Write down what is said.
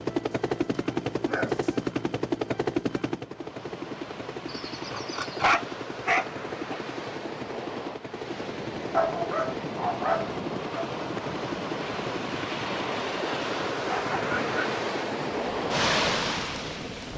(no speech)